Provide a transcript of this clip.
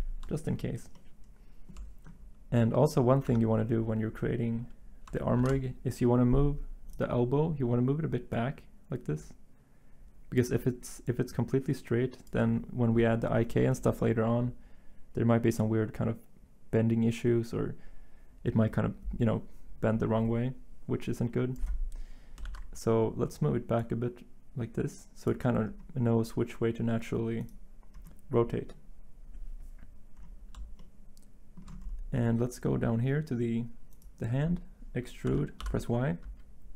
just in case. And also one thing you want to do when you're creating the arm rig is you want to move the elbow, you want to move it a bit back like this. Because if it's completely straight, then when we add the IK and stuff later on, there might be some weird kind of bending issues, or it might kind of, you know, bend the wrong way, which isn't good. So let's move it back a bit like this, so it kind of knows which way to naturally rotate. And let's go down here to the hand, extrude, press Y.